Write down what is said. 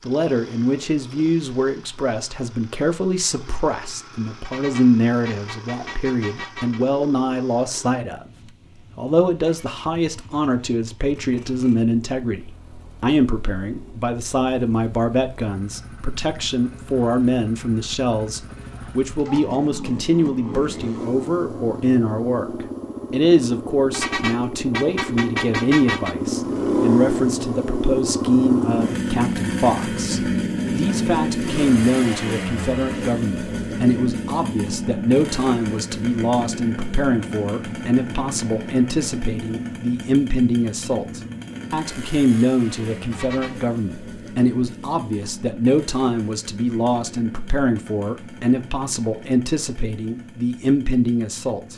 The letter in which his views were expressed has been carefully suppressed in the partisan narratives of that period and well nigh lost sight of, although it does the highest honor to his patriotism and integrity. I am preparing, by the side of my barbette guns, protection for our men from the shells which will be almost continually bursting over or in our work. It is, of course, now too late for me to give any advice in reference to the proposed scheme of Captain Fox. These facts became known to the Confederate government, and it was obvious that no time was to be lost in preparing for, and if possible, anticipating the impending assault. Facts became known to the Confederate government, and it was obvious that no time was to be lost in preparing for, and if possible, anticipating the impending assault.